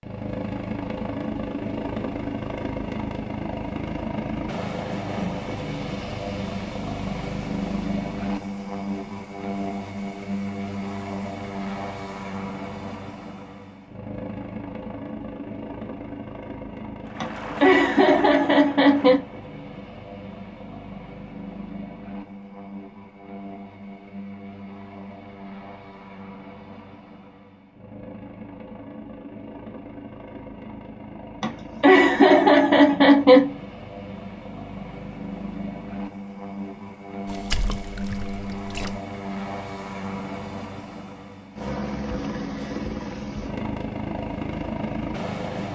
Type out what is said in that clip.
(no speech)